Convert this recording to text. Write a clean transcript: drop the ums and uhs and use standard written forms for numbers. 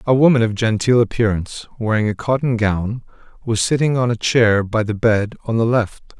A woman of genteel appearance, wearing a cotton gown, was sitting on a chair by the bed on the left.